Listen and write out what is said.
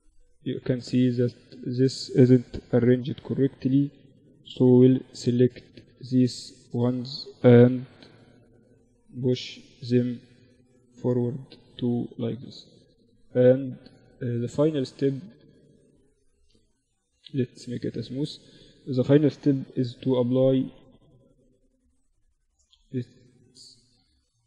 you can see that this isn't arranged correctly, so we'll select these ones and push them forward to like this. And the final step, let's make it smooth. The final step is to apply, let's